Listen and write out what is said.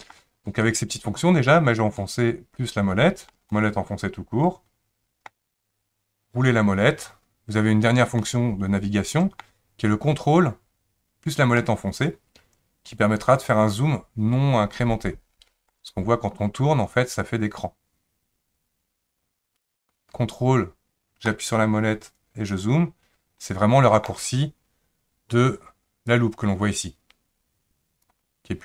Donc avec ces petites fonctions, déjà, majeur enfoncé plus la molette enfoncée tout court, rouler la molette. Vous avez une dernière fonction de navigation, qui est le contrôle plus la molette enfoncée, qui permettra de faire un zoom non incrémenté. Parce qu'on voit quand on tourne, en fait, ça fait des crans. Contrôle, j'appuie sur la molette et je zoome. C'est vraiment le raccourci de la loupe que l'on voit ici.